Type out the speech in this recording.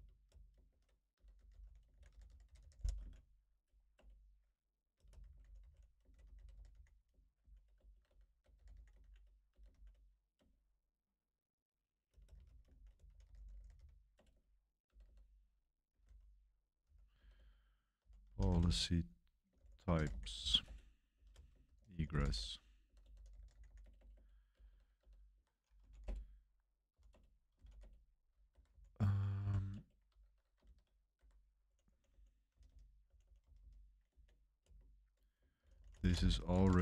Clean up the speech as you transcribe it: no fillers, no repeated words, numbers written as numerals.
Policy types, egress. This is already